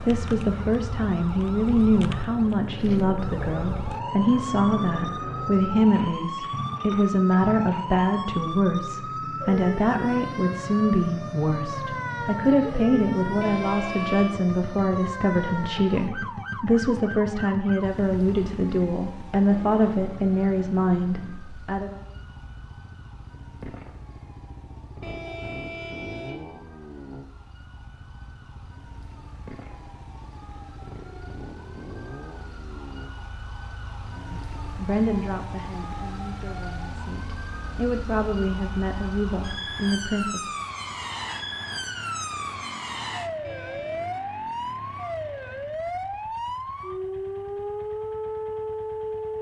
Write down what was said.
This was the first time he really knew how much he loved the girl, and he saw that, with him at least, it was a matter of bad to worse, and at that rate would soon be worst. I could have paid it with what I lost to Judson before I discovered him cheating. This was the first time he had ever alluded to the duel, and the thought of it in Mary's mind added. Brendan dropped the hen and moved over in the seat. It would probably have met Aruba in the princess.